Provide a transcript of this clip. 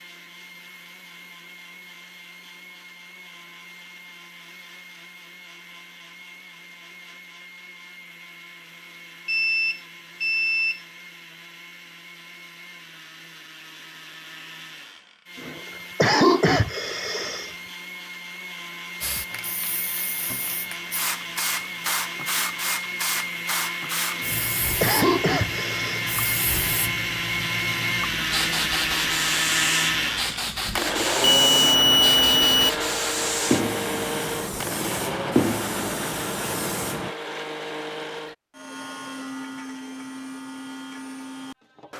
(no speech)